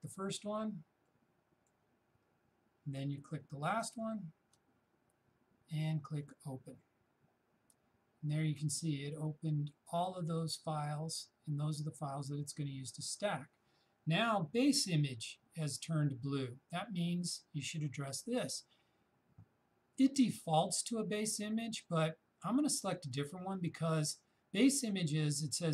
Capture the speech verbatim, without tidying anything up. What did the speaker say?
the first one, and then you click the last one and click open. And there you can see it opened all of those files, and those are the files that it's going to use to stack. Now base image has turned blue. That means you should address this. It defaults to a base image, but I'm going to select a different one because base images, it says